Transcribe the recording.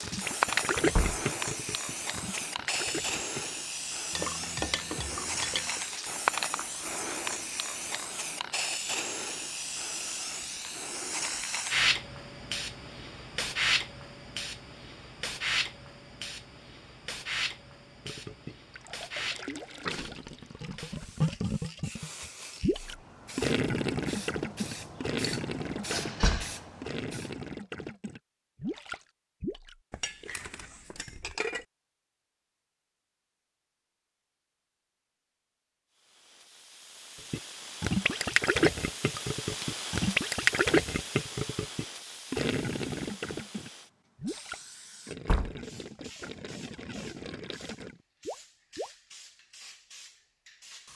(no speech)